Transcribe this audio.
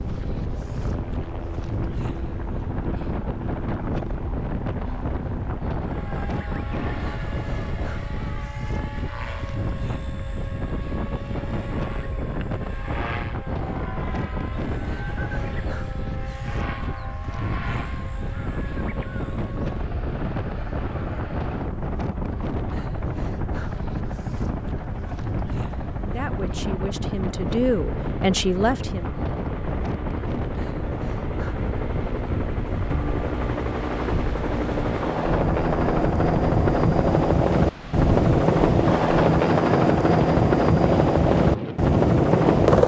That which she wished him to do, and she left him.